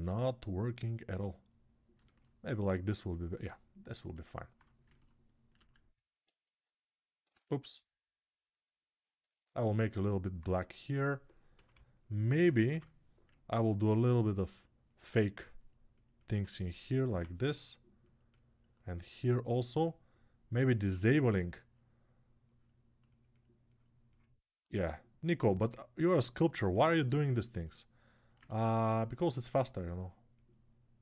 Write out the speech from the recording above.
Not working at all. Maybe like this will be, yeah, this will be fine. Oops. I will make a little bit black here. Maybe I will do a little bit of fake things in here like this. And here also. Maybe disabling. Yeah, Nico, but you're a sculptor. Why are you doing these things? Because it's faster, you know.